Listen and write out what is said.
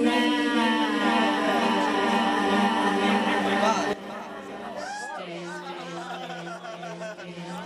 (no speech)